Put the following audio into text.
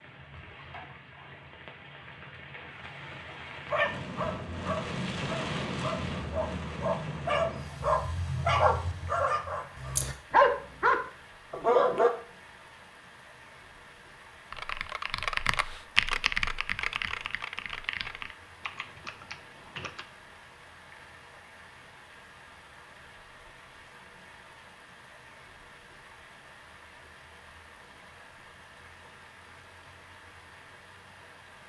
(no speech)